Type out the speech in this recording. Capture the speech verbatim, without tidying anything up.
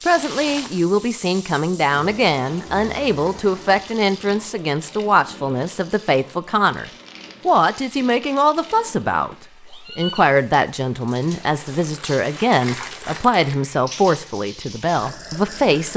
Presently you will be seen coming down again, unable to effect an entrance against the watchfulness of the faithful Connor. "What is he making all the fuss about?" inquired that gentleman, as the visitor again applied himself forcefully to the bell. "The face